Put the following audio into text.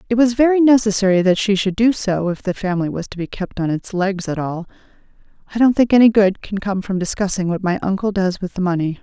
It was very necessary that she should do so if the family was to be kept on its legs at all. I don't think any good can come from discussing what my uncle does with the money.